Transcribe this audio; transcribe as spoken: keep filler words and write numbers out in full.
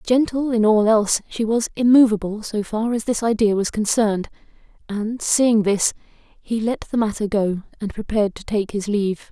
Gentle in all else, she was immovable so far as this idea was concerned, and, seeing this, he let the matter go and prepared to take his leave.